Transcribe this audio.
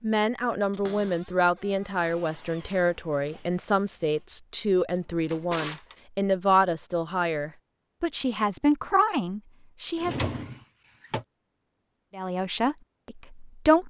Men outnumber women throughout the entire Western Territory, in some states 2 and 3 to 1, in Nevada still higher. But she has been crying. She has been... Alyosha, don't